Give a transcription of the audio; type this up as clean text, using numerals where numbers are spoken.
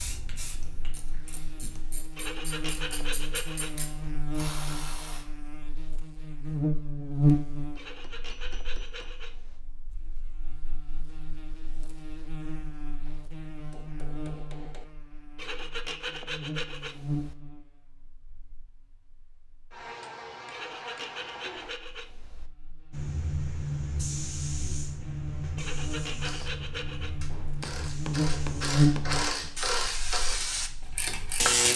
(no speech)